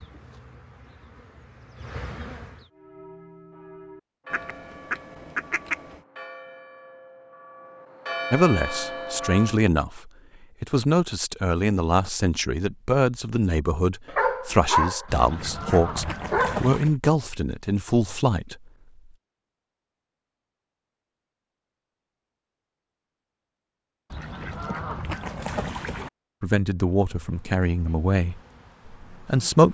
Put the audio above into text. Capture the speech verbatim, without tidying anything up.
Nevertheless, strangely enough, it was noticed early in the last century that birds of the neighborhood, thrushes, doves, hawks, were engulfed in it in full flight. Prevented the water from carrying them away, and smoke